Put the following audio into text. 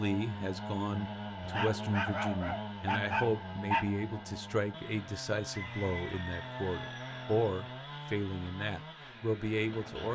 Lee has gone to Western Virginia, and I hope may be able to strike a decisive blow in that quarter, or, failing in that, will be able to